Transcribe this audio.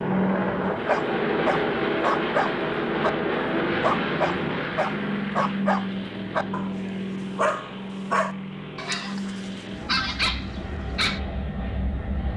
(no speech)